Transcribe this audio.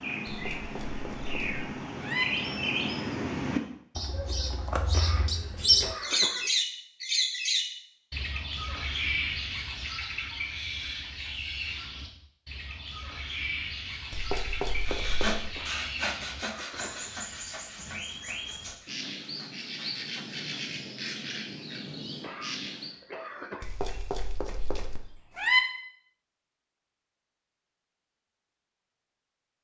(no speech)